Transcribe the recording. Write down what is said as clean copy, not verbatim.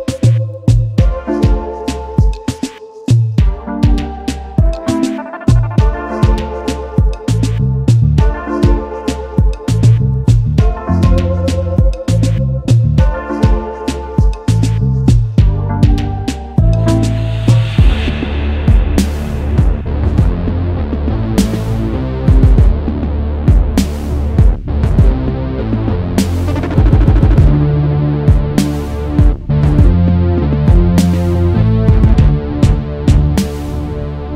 (no speech)